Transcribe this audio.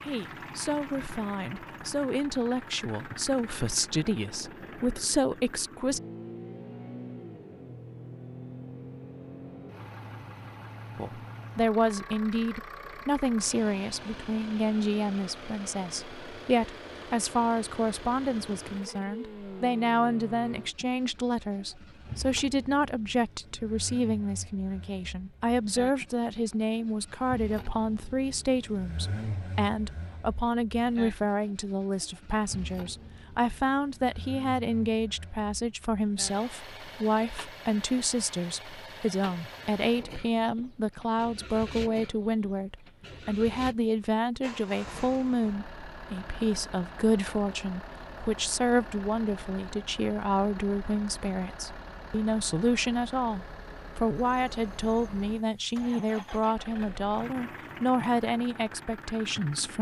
Hey, so refined, so intellectual, so fastidious, with so exquisite... There was, indeed, nothing serious between Genji and this princess, yet, as far as correspondence was concerned, they now and then exchanged letters, so she did not object to receiving this communication. I observed that his name was carded upon 3 staterooms, and, upon again referring to the list of passengers, I found that he had engaged passage for himself, wife, and 2 sisters, his own. At 8 p.m. the clouds broke away to windward, and we had the advantage of a full moon, a piece of good fortune, which served wonderfully to cheer our drooping spirits. No solution at all, for Wyatt had told me that she neither brought him $1 nor had any expectations from